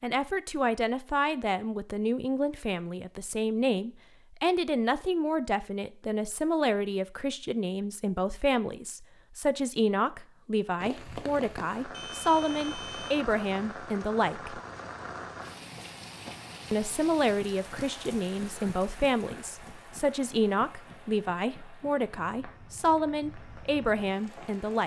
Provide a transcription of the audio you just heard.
An effort to identify them with the New England family of the same name ended in nothing more definite than a similarity of Christian names in both families, such as Enoch, Levi, Mordecai, Solomon, Abraham, and the like. And a similarity of Christian names in both families, such as Enoch, Levi, Mordecai, Solomon, Abraham, and the like.